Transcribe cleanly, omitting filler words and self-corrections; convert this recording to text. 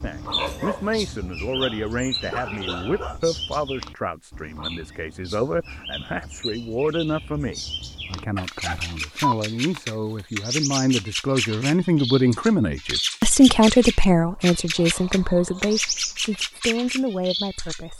Miss Mason has already arranged to have me whip her father's trout stream when this case is over, and that's reward enough for me. I cannot compound it felony, so if you have in mind the disclosure of anything that would incriminate you... I must encounter the peril, answered Jason composedly, since it stands in the way of my purpose.